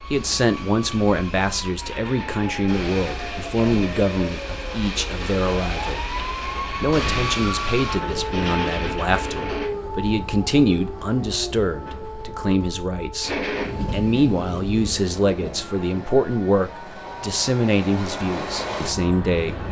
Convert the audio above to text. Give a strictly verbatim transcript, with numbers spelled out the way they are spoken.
He had sent once more ambassadors to every country in the world, informing the government of each of their arrival. No attention was paid to this beyond that of laughter, but he had continued, undisturbed, to claim his rights, and meanwhile used his legates for the important work of disseminating his views the same day.